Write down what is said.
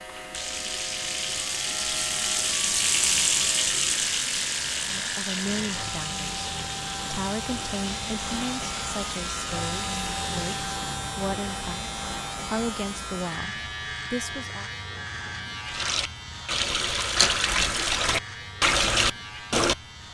Of a million factors. Tower contained implements such as spades, rakes, watering pipes, hung against the wall. This was all.